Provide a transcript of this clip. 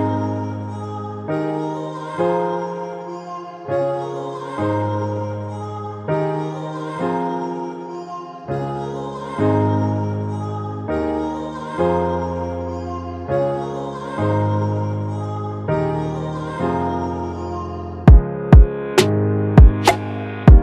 (no speech)